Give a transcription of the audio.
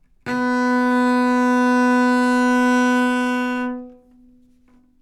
(no speech)